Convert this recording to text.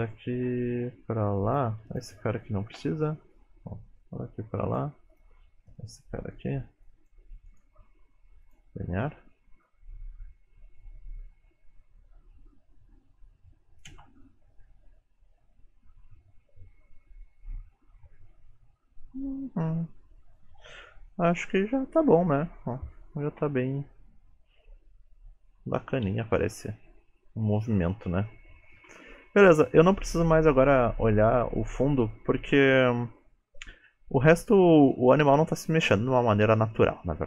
Daqui pra lá, esse cara aqui não precisa. Bom, daqui pra lá, esse cara aqui. Ganhar. Acho que já tá bom, né? Ó, já tá bem bacaninha, parece um movimento, né? Beleza, eu não preciso mais agora olhar o fundo, porque o resto, o animal não tá se mexendo de uma maneira natural, na verdade.